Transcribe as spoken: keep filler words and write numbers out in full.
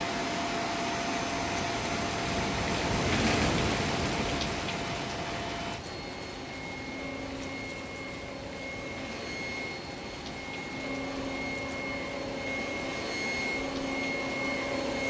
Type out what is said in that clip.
(no speech)